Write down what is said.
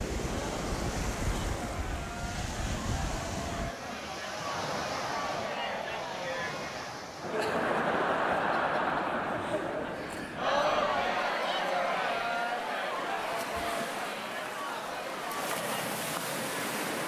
(no speech)